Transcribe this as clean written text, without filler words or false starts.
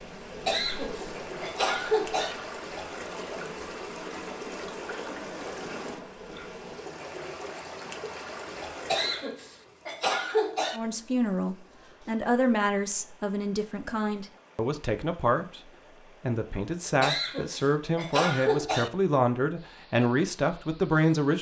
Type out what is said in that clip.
Lorne's funeral, and other matters of an indifferent kind. It was taken apart, and the painted sack that served him for a head was carefully laundered and restuffed with the brains originally